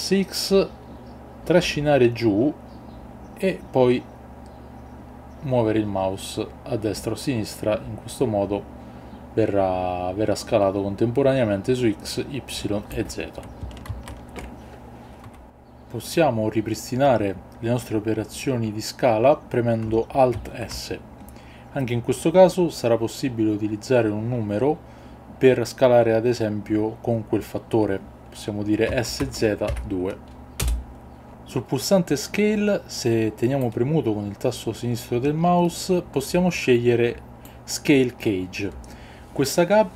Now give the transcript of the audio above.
6, trascinare giù e poi muovere il mouse a destra o a sinistra. In questo modo verrà scalato contemporaneamente su X, Y e Z. Possiamo ripristinare le nostre operazioni di scala premendo Alt S. Anche in questo caso sarà possibile utilizzare un numero per scalare ad esempio con quel fattore, possiamo dire SZ2. Sul pulsante Scale, se teniamo premuto con il tasto sinistro del mouse, possiamo scegliere Scale Cage. Questa gabbia